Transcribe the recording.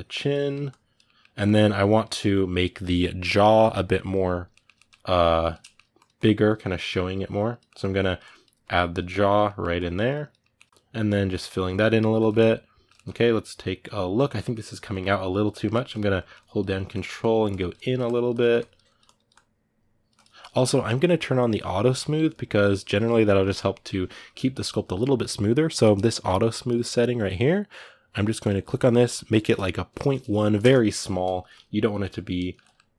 the chin. And then I want to make the jaw a bit more bigger, kind of showing it more. So I'm going to add the jaw right in there. And then just filling that in a little bit. Okay, let's take a look. I think this is coming out a little too much. I'm going to hold down Control and go in a little bit. Also, I'm going to turn on the auto smooth because generally that'll just help to keep the sculpt a little bit smoother. So this auto smooth setting right here, I'm just going to click on this, make it like a 0.1, very small. You don't want it to be